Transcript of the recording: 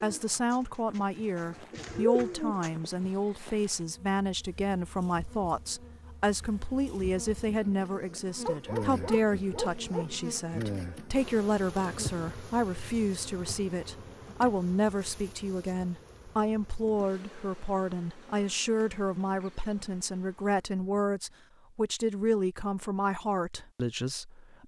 As the sound caught my ear, the old times and the old faces vanished again from my thoughts, as completely as if they had never existed. "How dare you touch me," she said. "Take your letter back, sir. I refuse to receive it. I will never speak to you again." I implored her pardon. I assured her of my repentance and regret in words which did really come from my heart. Religious,